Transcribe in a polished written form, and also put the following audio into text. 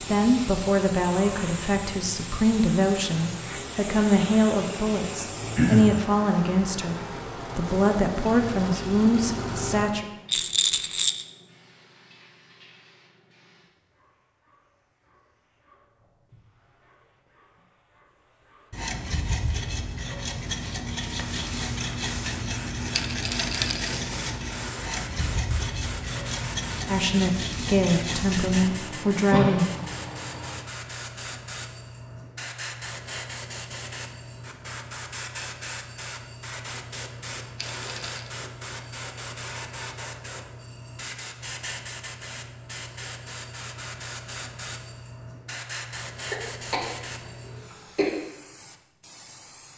Then, before the valet could effect his supreme devotion, had come the hail of bullets, and he had fallen against her. The blood that poured from his wounds saturated. Passionate, gay temperament were driving him.